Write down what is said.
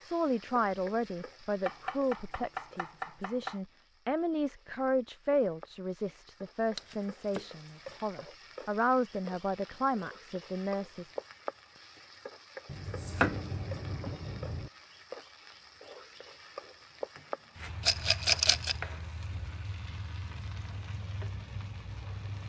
Sorely tried already by the cruel perplexities of the position, Emily's courage failed to resist the first sensation of horror aroused in her by the climax of the nurse's.